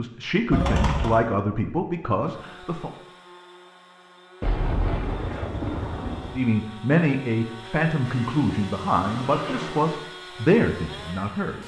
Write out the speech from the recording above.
She could think like other people because the leaving many a phantom conclusion behind, but this was their thinking, not hers.